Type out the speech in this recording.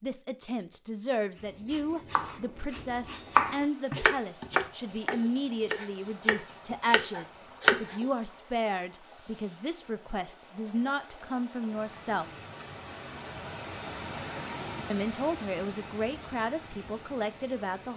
This attempt deserves that you, the princess, and the palace should be immediately reduced to ashes. But you are spared, because this request does not come from yourself." The women told her it was a great crowd of people collected about the